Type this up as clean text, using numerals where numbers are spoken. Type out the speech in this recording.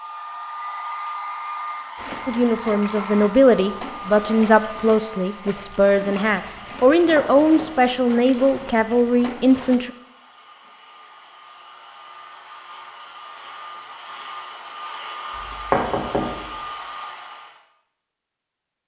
Uniforms of the nobility, buttoned up closely with spurs and hats, or in their own special naval, cavalry, infantry.